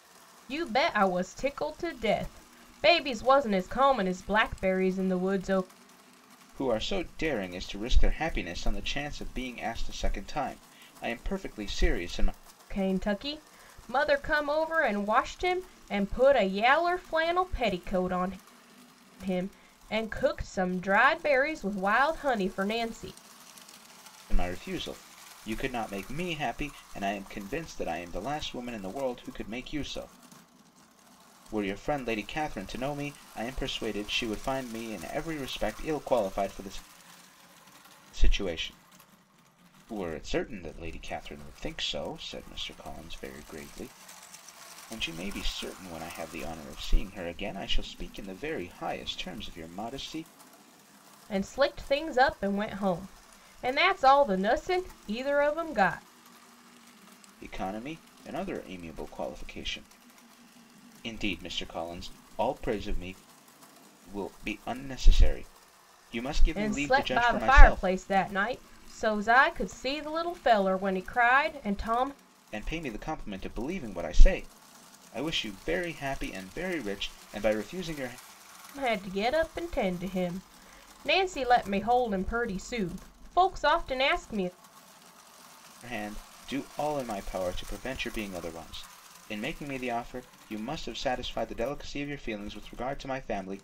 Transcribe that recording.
You bet I was tickled to death. Babies wasn't as common as blackberries in the woods who are so daring as to risk their happiness on the chance of being asked a second time. I am perfectly serious in my Kentucky. Mother come over and washed him and put a yaller flannel petticoat on him and cooked some dried berries with wild honey for Nancy. In my refusal. You could not make me happy, and I am convinced that I am the last woman in the world who could make you so. Were your friend Lady Catherine to know me, I am persuaded she would find me in every respect ill-qualified for this situation. Were it certain that Lady Catherine would think so, said Mr. Collins very gravely, and you may be certain when I have the honor of seeing her again I shall speak in the very highest terms of your modesty, and slicked things up and went home. And that's all the nussin' either of 'em got. Economy, another amiable qualification. Indeed, Mr. Collins, all praise of me will be unnecessary. You must give me leave to judge for myself. And slept by the fireplace that night, so's I could see the little feller when he cried, and Tom... And pay me the compliment of believing what I say. I wish you very happy and very rich, and by refusing your... I had to get up and tend to him. Nancy let me hold him purty soothe. Folks often ask me... And do all in my power to prevent your being otherwise. In making me the offer, you must have satisfied the delicacy of your feelings with regard to my family,